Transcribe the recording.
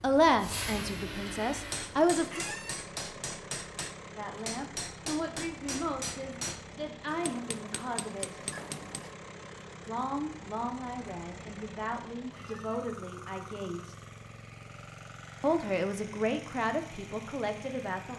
"Alas," answered the princess, "I was that lamp, and what grieves me most is that I have been the cause of it." Long, long I read, and devoutly, devotedly I gazed. I told her it was a great crowd of people collected about the